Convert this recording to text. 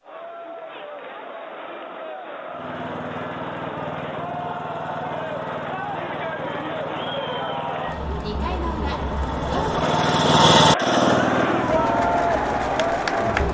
(no speech)